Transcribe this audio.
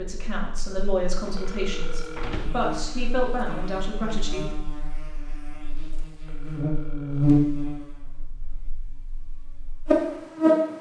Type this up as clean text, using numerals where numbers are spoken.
its accounts and the lawyer's consultations, but he felt bound out of gratitude.